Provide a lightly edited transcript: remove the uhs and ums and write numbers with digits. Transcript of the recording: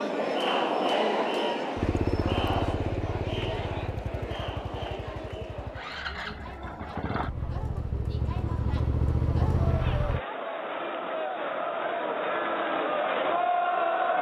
(no speech)